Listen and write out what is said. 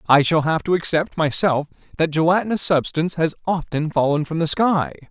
I shall have to accept myself that gelatinous substance has often fallen from the sky.